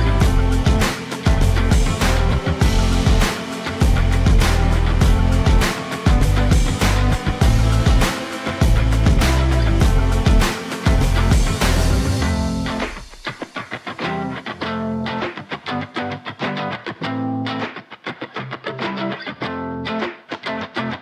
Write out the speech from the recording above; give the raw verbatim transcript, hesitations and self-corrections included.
(no speech)